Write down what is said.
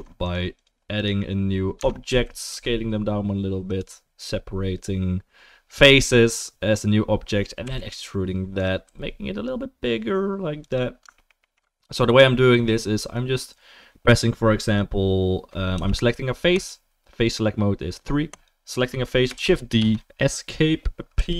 by adding a new object, scaling them down a little bit, separating faces as a new object, and then extruding that, making it a little bit bigger like that. So the way I'm doing this is I'm just pressing, for example, I'm selecting a face. Face select mode is 3. Selecting a face, Shift D, Escape P,